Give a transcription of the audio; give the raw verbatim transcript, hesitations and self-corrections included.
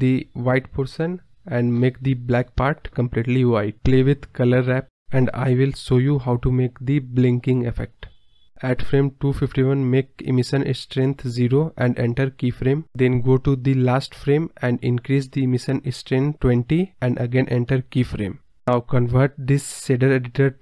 the white portion and make the black part completely white. Play with color wrap and I will show you how to make the blinking effect. At frame two fifty-one, make emission strength zero and enter keyframe. Then go to the last frame and increase the emission strength twenty and again enter keyframe. Now convert this shader editor